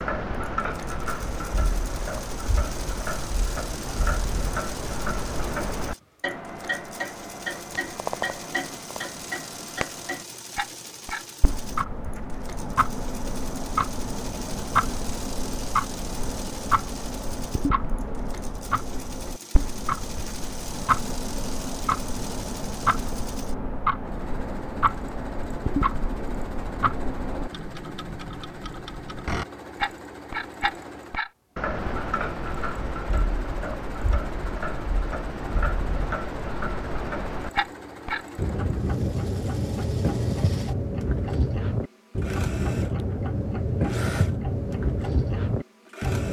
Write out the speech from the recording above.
(no speech)